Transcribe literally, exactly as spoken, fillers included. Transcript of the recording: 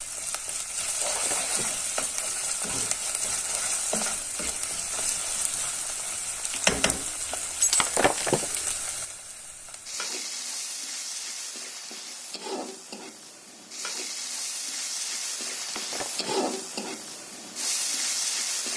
(no speech)